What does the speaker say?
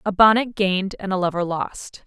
A bonnet gained and a lover lost.